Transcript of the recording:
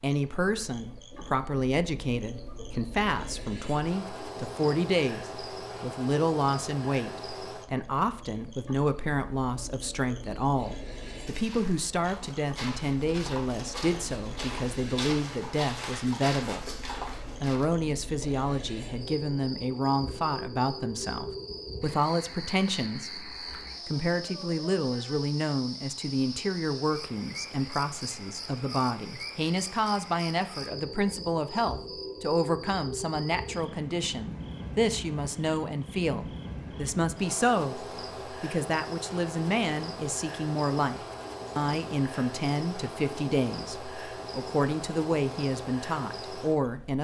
Any person, properly educated, can fast from 20 to 40 days with little loss in weight, and often with no apparent loss of strength at all. The people who starved to death in 10 days or less did so because they believed that death was inevitable. An erroneous physiology had given them a wrong thought about themselves. With all its pretensions, comparatively little is really known as to the interior workings and processes of the body. Pain is caused by an effort of the principle of health to overcome some unnatural condition. This you must know and feel. This must be so, because that which lives in man is seeking more life, in from 10 to 50 days, according to the way he has been taught, or in